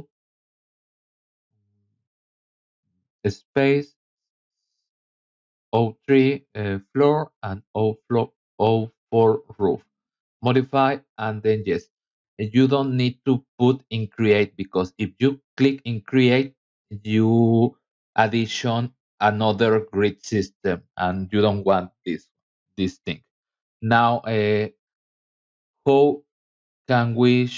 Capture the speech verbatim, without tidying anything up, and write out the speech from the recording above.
space, O three uh, floor, and O four roof. Modify, and then yes, you don't need to put in create, because if you click in create, you addition another grid system, and you don't want this this thing. Now, uh, how can we